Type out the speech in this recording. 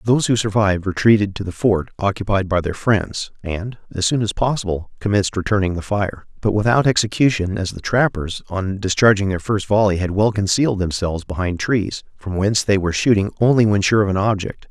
Those who survived retreated to the fort occupied by their friends and, as soon as possible, commenced returning the fire, but without execution, as the trappers, on discharging their first volley, had well concealed themselves behind trees, from whence they were shooting only when sure of an object.